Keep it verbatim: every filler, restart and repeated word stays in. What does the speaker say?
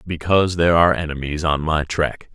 because there are enemies on my track.